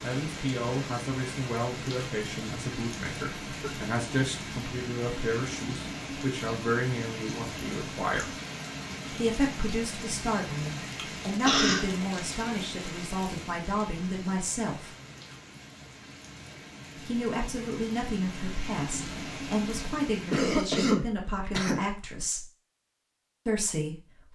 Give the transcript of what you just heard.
Evans PO has not risen well to the occasion as a bootmaker, and has just completed a pair of shoes, which are very nearly what we require. The effect produced was startling, and none could have been more astonished at the result of my daubing than myself. He knew absolutely nothing of her past, and was quite ignorant that she had been a popular actress. Circe,